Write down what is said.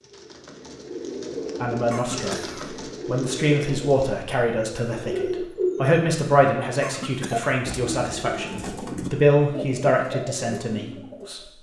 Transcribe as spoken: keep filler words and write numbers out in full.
Anima Nostra. When the stream of his water carried us to the thicket. I hope Mister Bryden has executed the frames to your satisfaction. The bill he is directed to send to me.